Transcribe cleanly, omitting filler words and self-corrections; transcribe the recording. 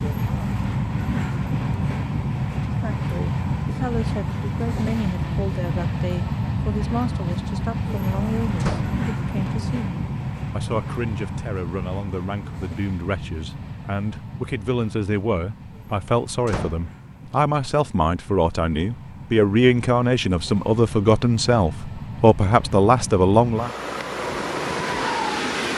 Factory. The fellow said that a great many had called there that day, for his master was just up from a long illness, and people came to see him. I saw a cringe of terror run along the rank of the doomed wretches, and, wicked villains as they were, I felt sorry for them. I myself might, for aught I knew, be a reincarnation of some other forgotten self, or perhaps the last of a long line.